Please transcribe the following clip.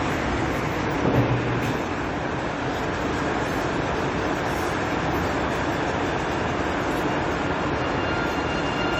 (no speech)